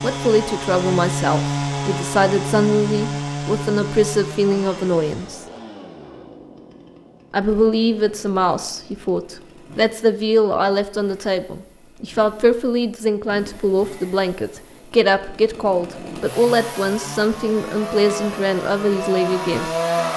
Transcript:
Hopefully to travel myself, he decided suddenly, with an oppressive feeling of annoyance. I believe it's a mouse, he thought. That's the veal I left on the table. He felt perfectly disinclined to pull off the blanket, get up, get cold, but all at once something unpleasant ran over his leg again.